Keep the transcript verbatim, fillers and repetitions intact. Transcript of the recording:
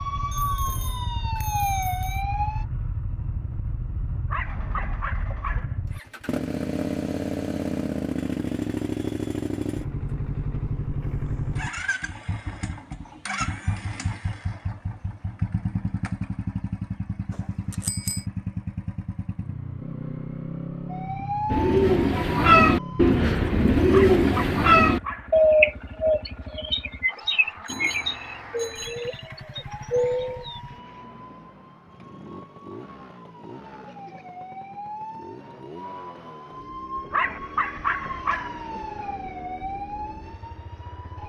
(no speech)